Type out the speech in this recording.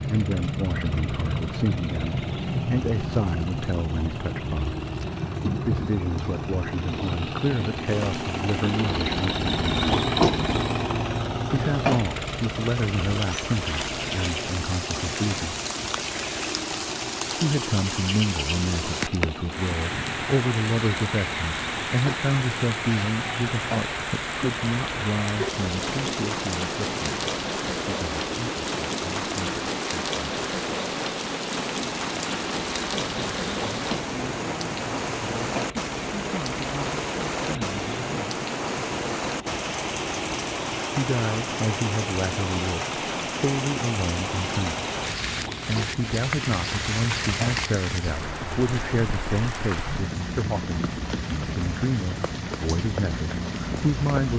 and then Washington cars would sinking down, and a sign would tell when he's touched bottom. This vision swept Washington on, clear of the chaos of delivering English He sat long, with the letters in her lap printing, and unconscious of breathing. He had come to mingle romantic tears with Rose over the lover's affections, and had found herself dealing with a heart that could not rise from the appreciation of distance. He died as he had latterly lived, wholly alone in France, and she doubted not that the ones she had ferreted out would have shared the same fate with Mr. Hawkins, the dreamer, void of message, whose mind was